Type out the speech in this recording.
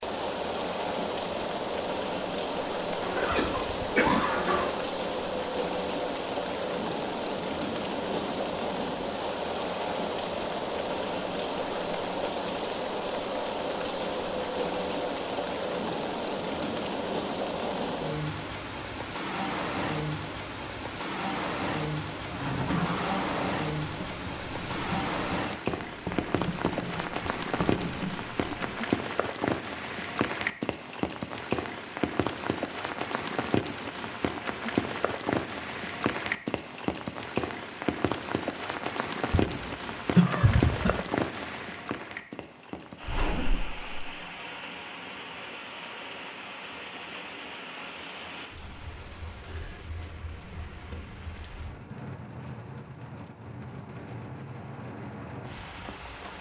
(no speech)